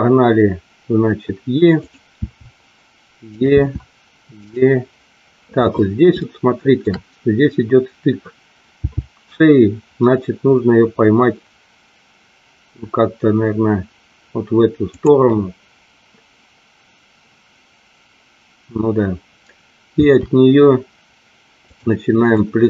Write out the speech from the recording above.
Погнали, значит, Так, вот здесь вот смотрите, здесь идет стык шеи, значит, нужно ее поймать как-то, наверное, вот в эту сторону. Ну да. И от нее начинаем плести.